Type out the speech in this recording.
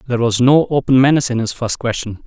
There was no open menace in his first question.